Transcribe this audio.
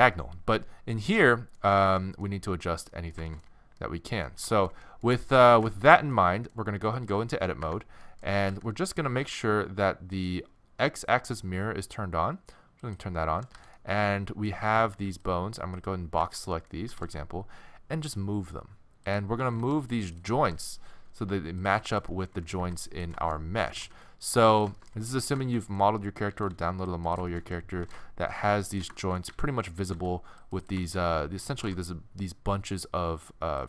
diagonal. But in here, we need to adjust anything that we can. So with that in mind, we're going to go ahead and go into edit mode, and we're just going to make sure that the x-axis mirror is turned on. We're going to turn that on, and we have these bones. I'm going to go ahead and box select these, for example, and just move them. And we're going to move these joints so that they match up with the joints in our mesh. So this is assuming you've modeled your character or downloaded a model of your character that has these joints pretty much visible with these essentially these bunches of